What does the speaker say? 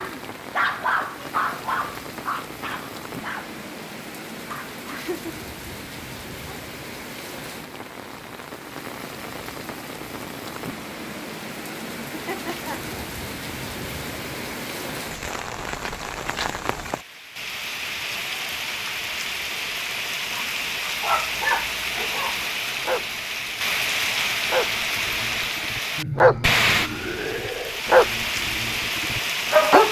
(no speech)